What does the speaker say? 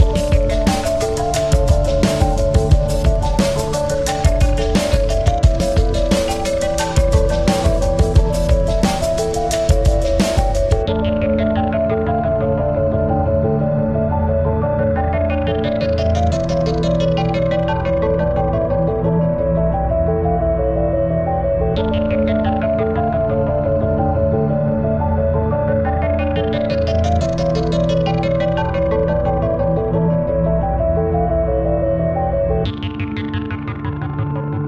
(no speech)